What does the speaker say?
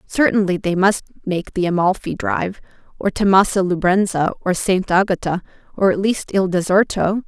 Certainly they must make the Amalfi Drive, or Tommaso Lubrenza, or St. Agata, or at least Il Deserto.